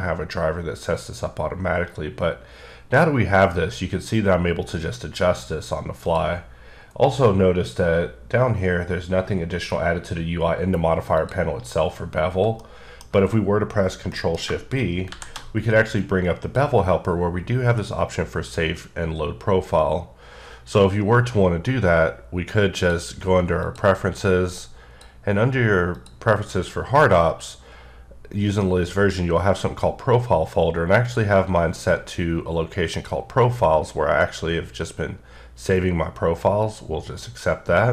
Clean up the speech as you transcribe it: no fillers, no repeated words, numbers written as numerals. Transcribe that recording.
have a driver that sets this up automatically, but now that we have this, you can see that I'm able to just adjust this on the fly. Also notice that down here, there's nothing additional added to the UI in the modifier panel itself or bevel. But if we were to press Ctrl-Shift-B, we could actually bring up the bevel helper where we do have this option for save and load profile. So if you were to want to do that, we could just go under our preferences, and under your preferences for hard ops, using the latest version, you'll have something called profile folder, and I actually have mine set to a location called profiles where I actually have just been saving my profiles. We'll just accept that.